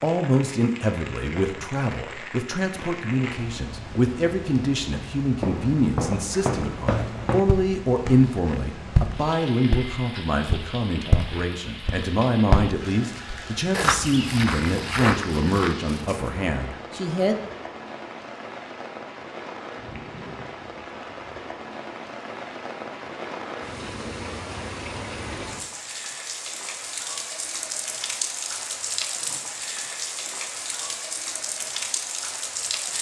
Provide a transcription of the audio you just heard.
almost inevitably with travel, with transport communications, with every condition of human convenience insisting upon it, formally or informally, a bilingual compromise will come into operation. And to my mind, at least, the chances seem even that French will emerge on the upper hand. She hit?